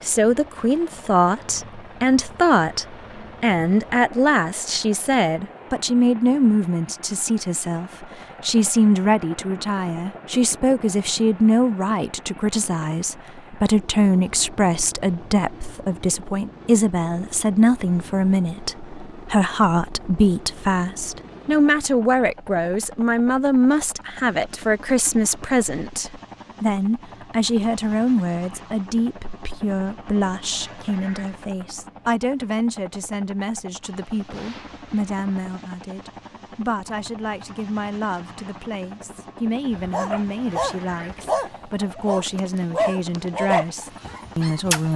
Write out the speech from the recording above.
So the queen thought and thought, and at last she said, but she made no movement to seat herself. She seemed ready to retire. She spoke as if she had no right to criticize, but her tone expressed a depth of disappointment. Isabel said nothing for a minute. Her heart beat fast. No matter where it grows, my mother must have it for a Christmas present. Then, as she heard her own words, a deep, pure blush came into her face. I don't venture to send a message to the people, Madame Mel added, but I should like to give my love to the place. You may even have a maid if she likes, but of course she has no occasion to dress. Little room.